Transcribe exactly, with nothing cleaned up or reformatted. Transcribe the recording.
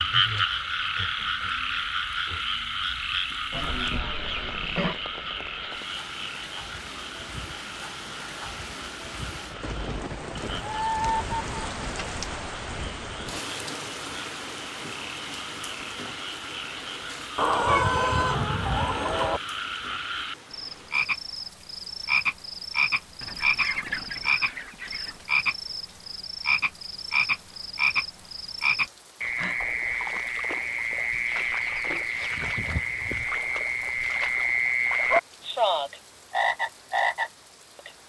Frog.